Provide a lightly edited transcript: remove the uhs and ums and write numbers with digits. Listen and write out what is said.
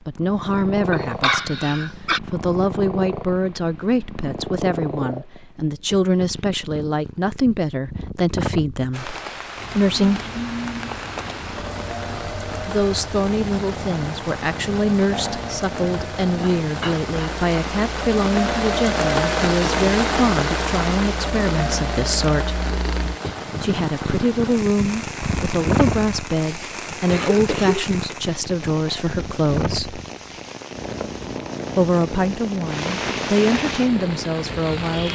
But no harm ever happens to them, for the lovely white birds are great pets with everyone, and the children especially like nothing better than to feed them. Nursing. Those thorny little things were actually nursed, suckled, and reared lately by a cat belonging to a gentleman who is very fond of trying experiments of this sort. She had a pretty little room with a little brass bed and an old-fashioned chest of drawers for her clothes. Over a pint of wine, they entertained themselves for a while